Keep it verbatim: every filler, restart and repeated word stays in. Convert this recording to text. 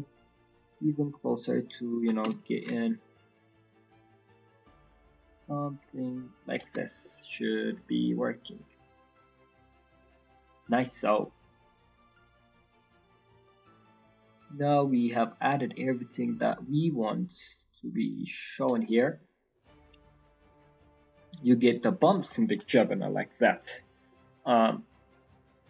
even closer to, you know, getting something like this should be working. Nice. So now we have added everything that we want to be shown here. You get the bumps in the Jabana like that. Um,